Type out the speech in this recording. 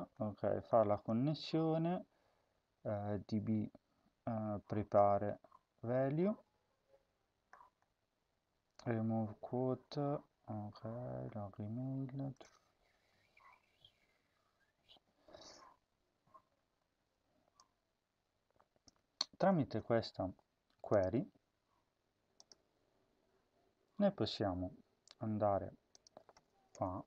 ok, fa la connessione, db prepare value, remove quote, ok, log email, tramite questa query noi possiamo andare qua